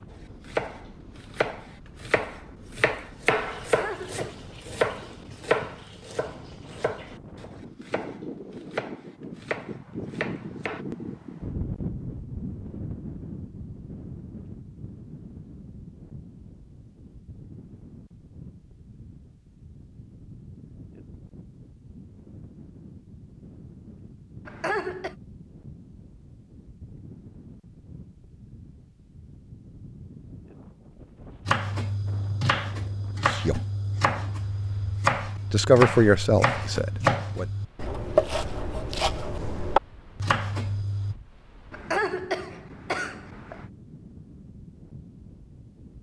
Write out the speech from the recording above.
Discover for yourself, he said. What?